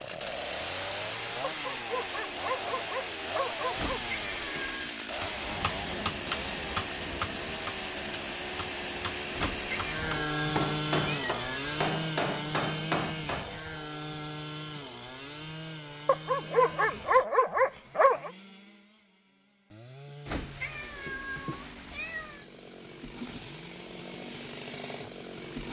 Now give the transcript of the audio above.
(no speech)